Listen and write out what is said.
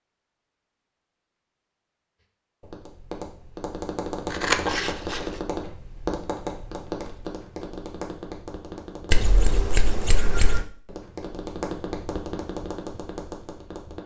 (no speech)